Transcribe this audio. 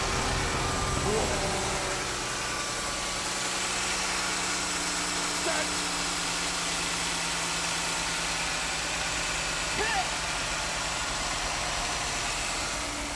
(no speech)